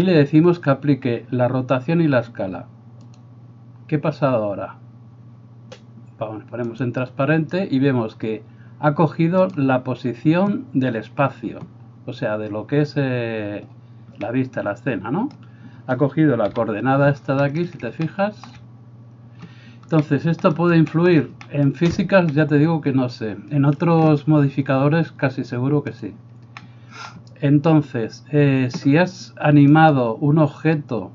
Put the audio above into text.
Y le decimos que aplique la rotación y la escala. ¿Qué ha pasado ahora? Vamos, ponemos en transparente y vemos que ha cogido la posición del espacio, o sea, de lo que es la vista, la escena, ¿no? Ha cogido la coordenada esta de aquí, si te fijas. Entonces, esto puede influir en físicas, ya te digo que no sé. En otros modificadores casi seguro que sí. Entonces, si has animado un objeto